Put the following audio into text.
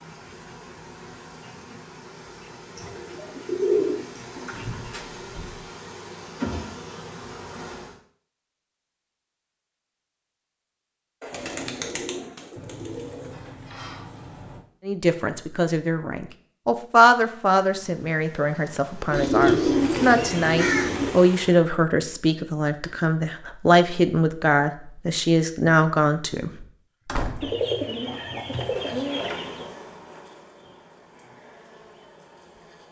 Any difference because of their rank. Oh, father, father, said Mary, throwing herself upon his arm. Not tonight. Oh, you should have heard her speak of the life to come, the life hidden with God, that she is now gone to.